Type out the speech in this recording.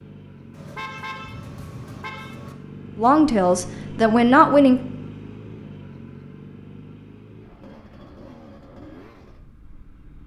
Longtails that when not winning